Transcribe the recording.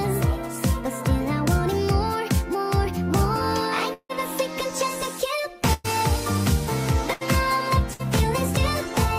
(no speech)